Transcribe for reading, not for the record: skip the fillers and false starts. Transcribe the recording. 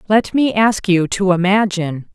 Let me ask you to imagine